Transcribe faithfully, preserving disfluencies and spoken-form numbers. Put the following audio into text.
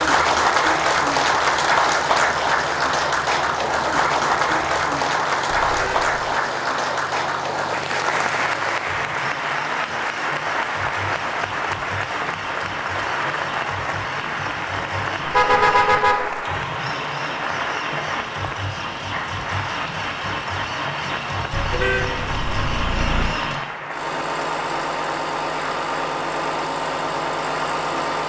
(no speech)